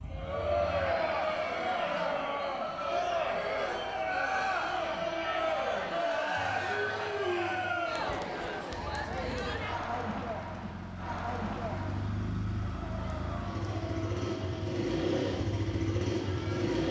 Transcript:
(no speech)